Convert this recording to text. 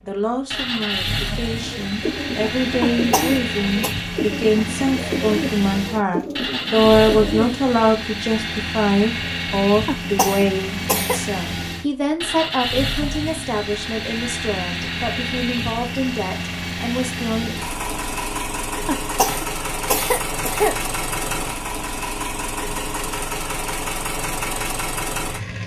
The loss of my occupation, everyday living, became sensible to my heart, though I was not allowed to justify or bewail myself. He then set up a printing establishment in the Strand, but became involved in debt and was thrown...